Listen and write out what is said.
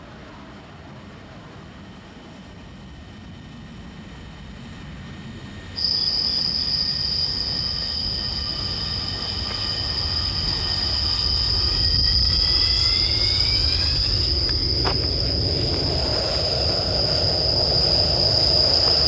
(no speech)